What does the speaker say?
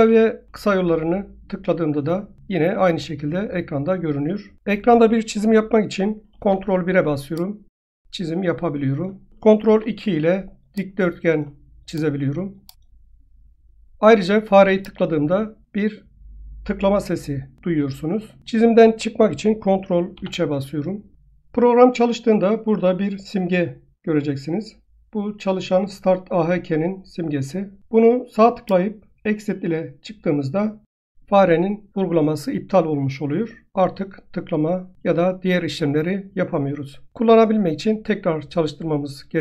Klavye kısa yollarını tıkladığımda da yine aynı şekilde ekranda görünüyor. Ekranda bir çizim yapmak için Ctrl 1'e basıyorum. Çizim yapabiliyorum. Ctrl 2 ile dikdörtgen çizebiliyorum. Ayrıca fareyi tıkladığımda bir tıklama sesi duyuyorsunuz. Çizimden çıkmak için Ctrl 3'e basıyorum. Program çalıştığında burada bir simge göreceksiniz. Bu çalışan Start AHK'nin simgesi. Bunu sağ tıklayıp Exit ile çıktığımızda farenin vurgulaması iptal olmuş oluyor. Artık tıklama ya da diğer işlemleri yapamıyoruz. Kullanabilmek için tekrar çalıştırmamız gerekiyor.